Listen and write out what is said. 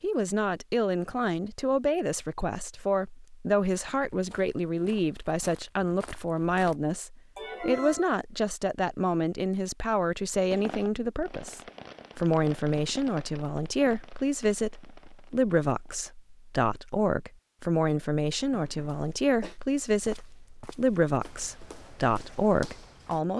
He was not ill-inclined to obey this request, for, though his heart was greatly relieved by such unlooked-for mildness, it was not just at that moment in his power to say anything to the purpose. For more information or to volunteer, please visit LibriVox.org. For more information or to volunteer, please visit LibriVox.org. Almost